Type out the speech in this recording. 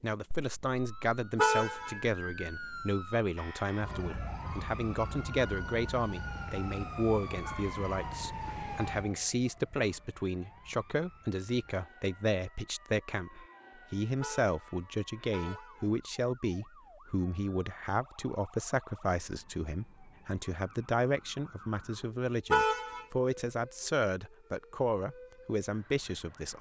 Now the Philistines gathered themselves together again no very long time afterward, and having gotten together a great army, they made war against the Israelites. And having seized the place between Shochoh and Azekah, they there pitched their camp. He himself would judge again who it shall be whom he would have to offer sacrifices to him, and to have the direction of matters of religion. For it is absurd that Korah, who is ambitious of this